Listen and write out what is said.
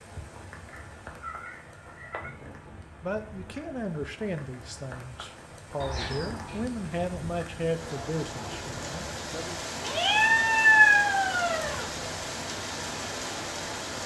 But you can't understand these things, Paul dear. Women haven't much head for business, you know.